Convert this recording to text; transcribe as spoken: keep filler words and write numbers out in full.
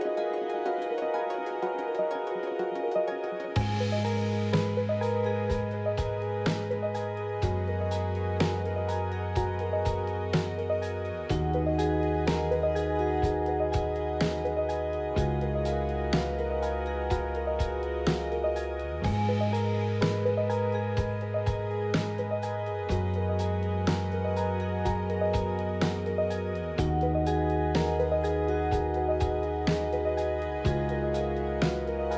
(no speech)